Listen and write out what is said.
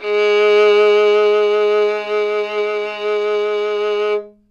(no speech)